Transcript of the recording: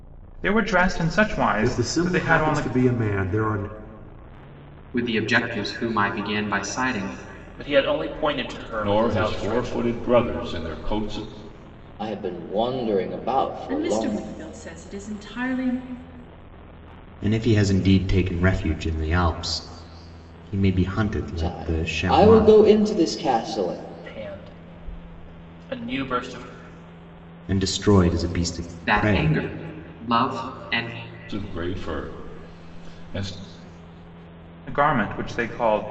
They were dressed in such wise that they had on the... to be a man, there are... With the objectives whom I began by citing. But he had only pointed to her... Nor his four-footed brothers in their coats of... I have been wandering about for a long... And Mr. Whitfield says it is entirely... And if he has indeed taken refuge in the Alps, he may be hunted like the chamois. I will go into this castle and... A new burst of... And destroyed as a beast of prey. That anger, love, and... of grey fur. As... A garment which they called